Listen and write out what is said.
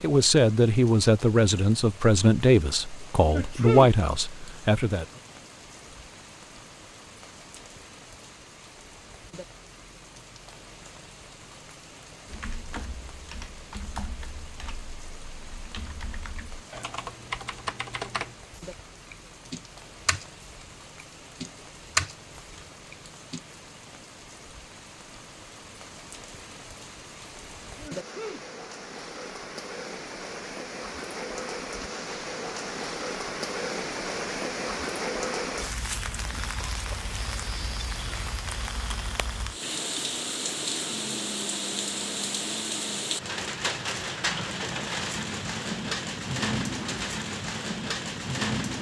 It was said that he was at the residence of President Davis, called the White House, after that.